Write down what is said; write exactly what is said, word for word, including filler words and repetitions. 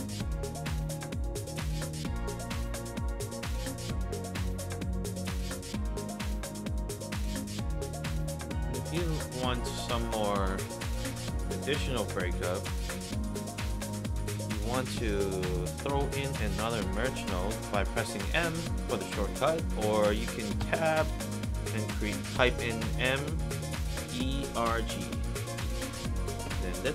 If you want some more additional breakup, you want to throw in another merge node by pressing M for the shortcut, or you can tab and create, type in M E R G.